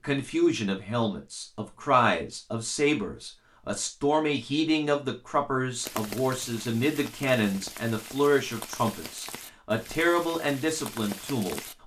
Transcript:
confusion of helmets, of cries, of sabers, a stormy heating of the cruppers of horses amid the cannons and the flourish of trumpets, a terrible and disciplined tumult,